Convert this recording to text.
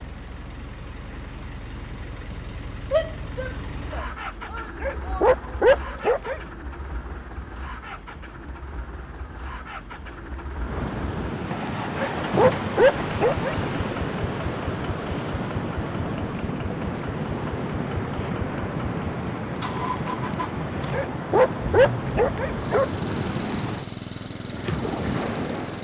(no speech)